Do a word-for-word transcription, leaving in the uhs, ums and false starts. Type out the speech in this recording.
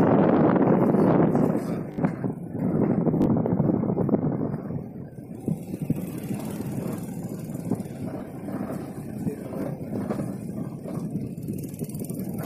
(no speech)